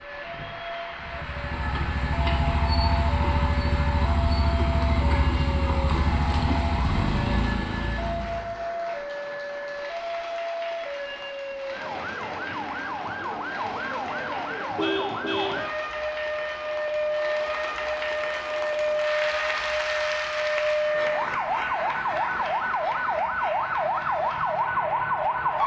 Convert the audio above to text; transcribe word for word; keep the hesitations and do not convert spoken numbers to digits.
(no speech)